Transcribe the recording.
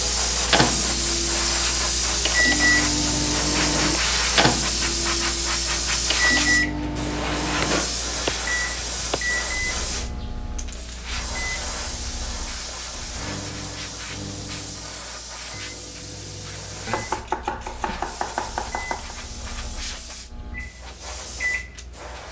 (no speech)